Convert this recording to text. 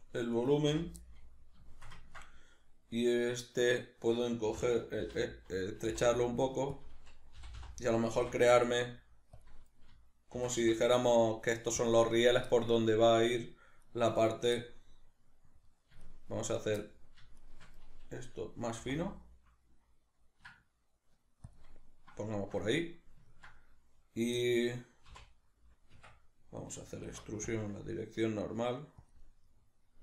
el volumen y puedo estrecharlo un poco y a lo mejor crearme como si dijéramos que estos son los rieles por donde va a ir la parte. Vamos a hacer esto más fino, pongamos por ahí y vamos a hacer extrusión en la dirección normal.